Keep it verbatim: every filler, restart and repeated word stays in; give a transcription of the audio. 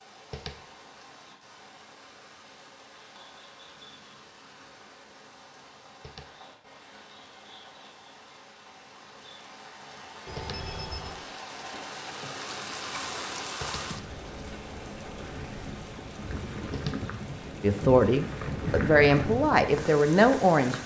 The authority, but very impolite. If there were no orange